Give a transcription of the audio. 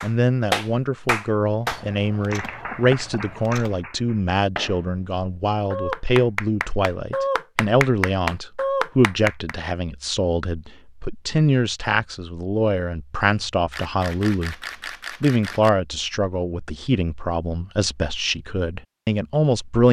And then that wonderful girl and Amory raced to the corner like two mad children gone wild with pale blue twilight. An elderly aunt, who objected to having it sold, had put 10 years' taxes with a lawyer and pranced off to Honolulu, leaving Clara to struggle with the heating problem as best she could. An almost brilliant